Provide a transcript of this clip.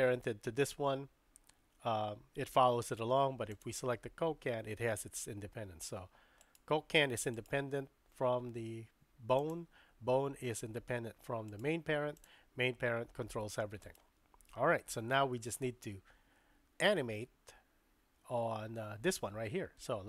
parented to this one, it follows it along. But if we select the Coke can, it has its independence. So Coke can is independent from the bone. Bone is independent from the main parent. Main parent controls everything. All right, so now we just need to animate on this one right here. So